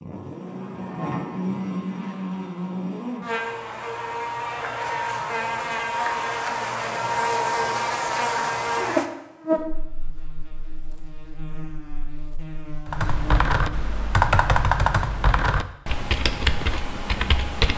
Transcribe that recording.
(no speech)